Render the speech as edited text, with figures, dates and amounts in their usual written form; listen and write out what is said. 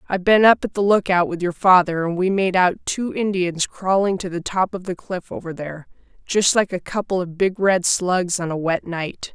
I've been up at the lookout with your father, and we made out 2 Indians crawling to the top of the cliff over there, just like a couple of big red slugs on a wet night.